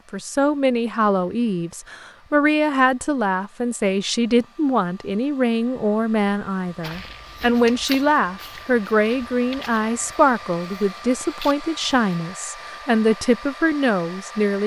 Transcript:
For so many Hallow Eves, Maria had to laugh and say she didn't want any ring or man either. And when she laughed, her gray-green eyes sparkled with disappointed shyness, and the tip of her nose nearly